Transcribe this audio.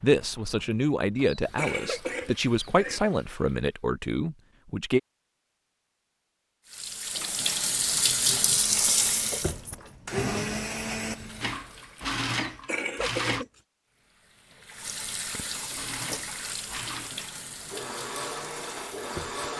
This was such a new idea to Alice that she was quite silent for a minute or two, which gave